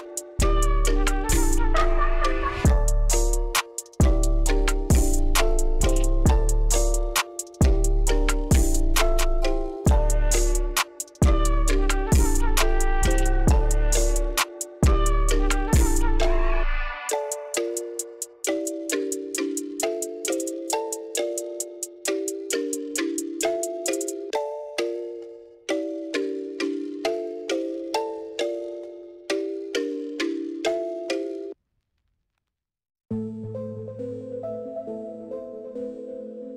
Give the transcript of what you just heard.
(no speech)